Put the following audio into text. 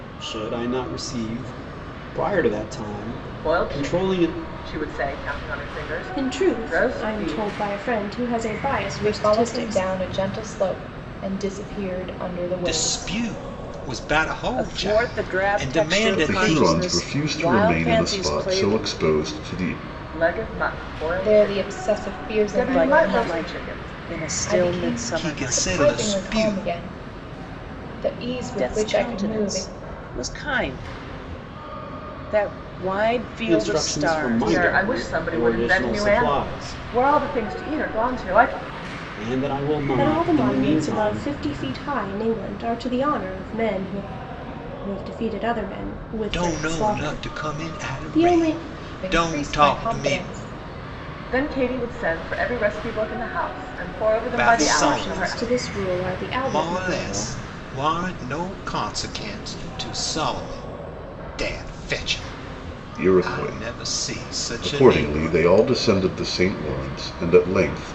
Should I not receive, prior to that time, controlling it? She would say, counting on her fingers. In truth, I am told by a friend who has a bias for statistics. Down a gentle slope and disappeared under the waves. Dispute was about a whole jack and demanded the Hurons refused to remain in a spot so exposed to the they're the obsessive fears of like chickens in a still midsummer. He considered a dispute. The ease with which I could move was kind. That wide field of stars. I wish somebody would invent new animals. Where all the things to eat are gone to. And that I will not. And all the monuments above 50 feet high in England are to the honor of men who have defeated other men with don't know slaughter. Enough to come in out of the don't talk to me. Then Katie would send for every recipe book in the house and pour over them by the hour. To this rule are the Albert more or less warrant no consequence to Solomon. Dad fetch him. The Iroquois. Never see such accordingly, they all descended the St. Lawrence, and at length